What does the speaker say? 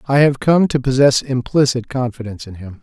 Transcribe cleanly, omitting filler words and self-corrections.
I have come to possess implicit confidence in him.